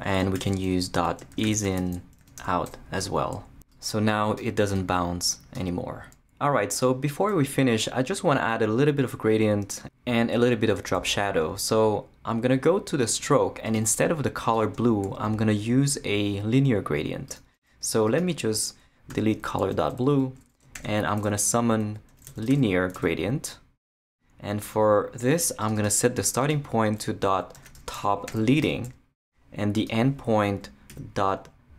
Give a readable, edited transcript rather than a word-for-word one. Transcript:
and we can use .EaseIn out as well. So now it doesn't bounce anymore. Alright, so before we finish, I just want to add a little bit of a gradient and a little bit of drop shadow. So I'm gonna go to the stroke, and instead of the color blue, I'm gonna use a linear gradient. So let me just delete color.blue, and I'm gonna summon linear gradient. And for this, I'm gonna set the starting point to .top leading and the end point